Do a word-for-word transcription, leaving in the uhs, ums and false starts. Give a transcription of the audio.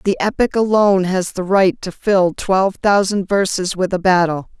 The epic alone has the right to fill twelve thousand verses with a battle.